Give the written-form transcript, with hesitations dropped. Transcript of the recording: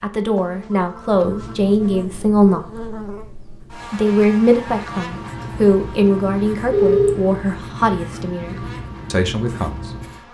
At the door, now closed, Jane gave a single knock. They were admitted by Hans, who, in regarding Kirkwood, wore her haughtiest demeanor. Conversation with Hans.